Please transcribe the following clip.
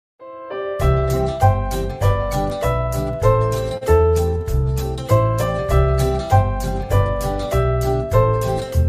(no speech)